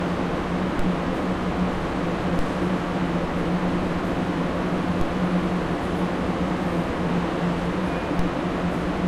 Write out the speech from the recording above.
(no speech)